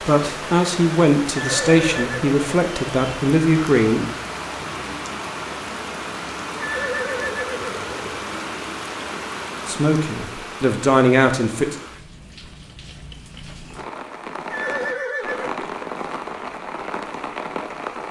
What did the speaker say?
But as he went to the station, he reflected that Olivia Green smoking, of dining out in fit.